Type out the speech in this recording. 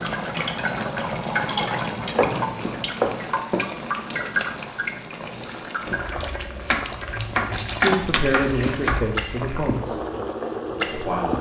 Steam prepared as a winter stove for the bones. Wow.